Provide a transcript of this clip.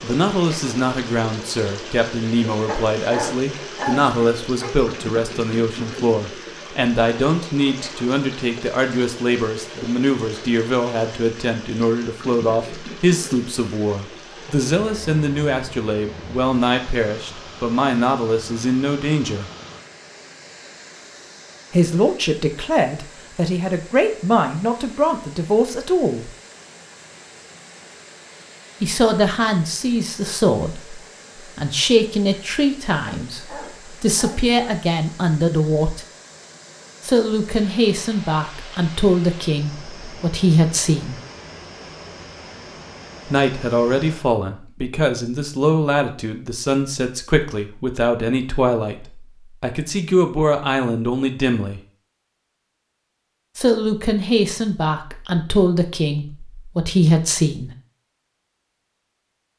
"The Nautilus is not aground, sir," Captain Nemo replied icily. "The Nautilus was built to rest on the ocean floor. And I don't need to undertake the arduous labors, the maneuvers D'Urville had to attempt in order to float off his sloops of war. The Zealous and the new Astrolabe well nigh perished, but my Nautilus is in no danger." His lordship declared that he had a great mind not to grant the divorce at all. He saw the hand seize the sword, and shaking it 3 times, disappear again under the water. Sir Lucan hastened back and told the king what he had seen. Night had already fallen, because in this low latitude the sun sets quickly, without any twilight. I could see Gueboroa Island only dimly. Sir Lucan hastened back and told the king what he had seen.